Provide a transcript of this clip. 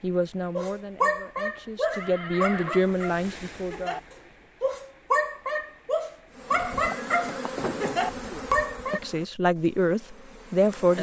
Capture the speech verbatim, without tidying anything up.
He was now more than ever anxious to get beyond the German lines before dark. Axis, like the Earth, therefore